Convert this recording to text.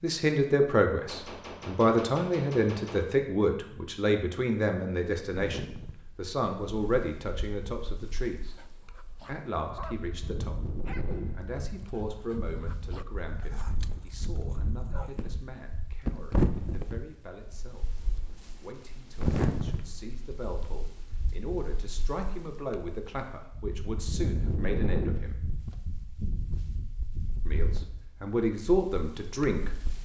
This hindered their progress, and by the time they had entered the thick wood which lay between them and their destination, the sun was already touching the tops of the trees. At last he reached the top, and as he paused for a moment to look around him, he saw another headless man cowering in the very bell itself, waiting till Hans should seize the bell pull, in order to strike him a blow with the clapper which would soon have made an end of him, and would exhort them to drink